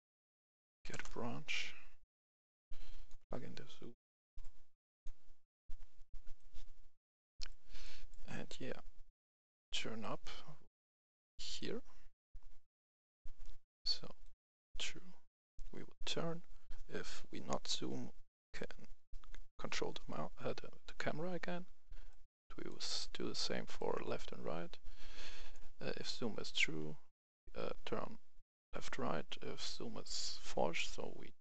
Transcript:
get a branch, plug in the zoo, and yeah, turn up here. So true, we will turn. If we not zoom, can control the camera again. We will do the same for left and right. If zoom is true, turn left right. If zoom is false, so we